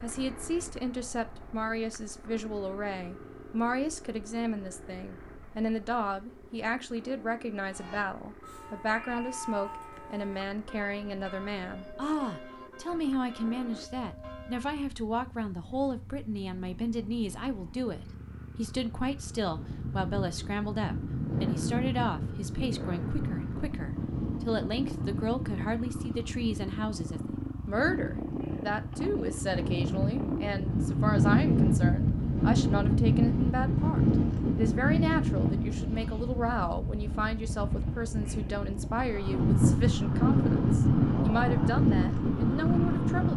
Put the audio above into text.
As he had ceased to intercept Marius's visual array, Marius could examine this thing, and in the dog, he actually did recognize a battle, a background of smoke, and a man carrying another man. Ah, tell me how I can manage that. And if I have to walk round the whole of Brittany on my bended knees, I will do it. He stood quite still while Bella scrambled up, and he started off, his pace growing quicker and quicker, till at length the girl could hardly see the trees and houses as they... Murder! That, too, is said occasionally, and, so far as I am concerned, I should not have taken it in bad part. It is very natural that you should make a little row when you find yourself with persons who don't inspire you with sufficient confidence. You might have done that, and no one would have troubled